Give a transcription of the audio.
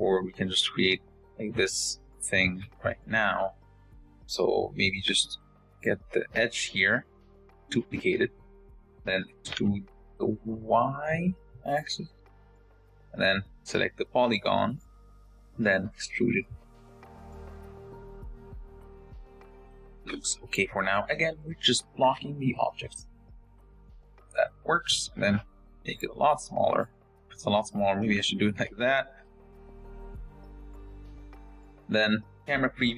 or we can just create like this thing right now. So maybe just get the edge here, duplicate it, then to the Y axis, and then select the polygon, then extrude it. Looks okay for now. Again, we're just blocking the objects. That works. Then make it a lot smaller. If it's a lot smaller, maybe I should do it like that. Then camera preview.